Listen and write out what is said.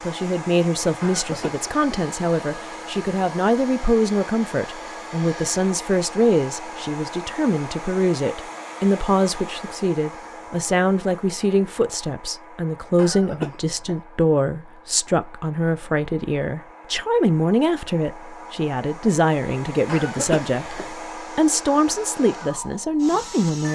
Till she had made herself mistress of its contents, however, she could have neither repose nor comfort, and with the sun's first rays she was determined to peruse it. In the pause which succeeded, a sound like receding footsteps and the closing of a distant door struck on her affrighted ear. "Charming morning after it," she added, desiring to get rid of the subject. "And storms and sleeplessness are nothing when they're